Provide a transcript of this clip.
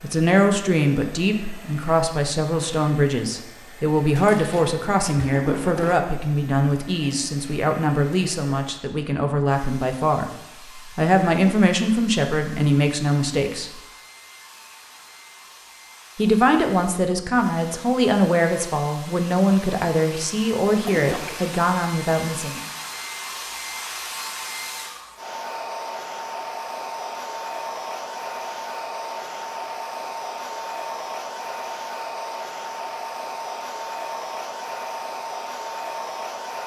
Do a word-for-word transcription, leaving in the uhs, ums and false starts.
It's a narrow stream, but deep and crossed by several stone bridges. It will be hard to force a crossing here, but further up it can be done with ease, since we outnumber Lee so much that we can overlap him by far. I have my information from Shepard, and he makes no mistakes. He divined at once that his comrades, wholly unaware of its fall, when no one could either see or hear it, had gone on without missing it.